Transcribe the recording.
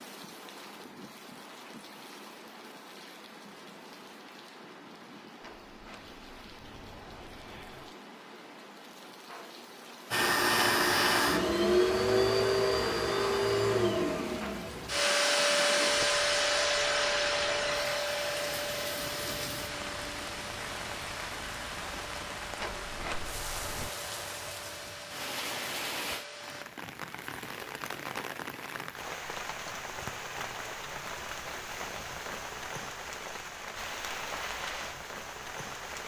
(no speech)